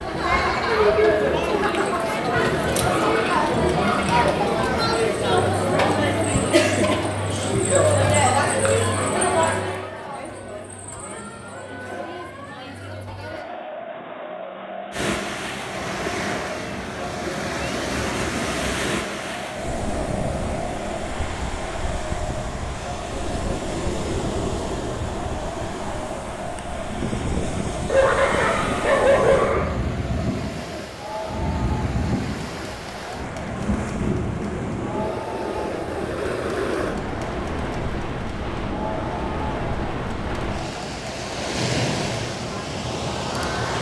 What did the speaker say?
(no speech)